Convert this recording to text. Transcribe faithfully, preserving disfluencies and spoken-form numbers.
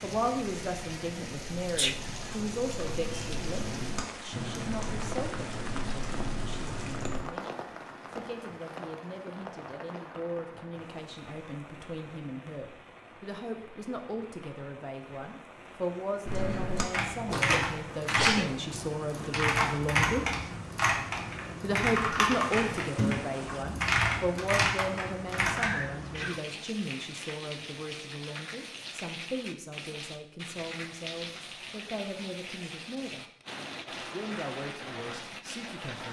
But while he was thus indignant with Mary, he was also vexed with Lily. She should not be selfish with him, forgetting that he had never hinted at any door of communication open between him and her. The hope was not altogether a vague one, for was there not a man somewhere beneath those singing she saw over the roof of the laundry? The hope was not altogether a vague one, for was there not a man somewhere under those chimneys she saw over the roof of the laundry? Some thieves, I dare say, console themselves that they have never committed murder. When thou wert the worst, seek ye comfort.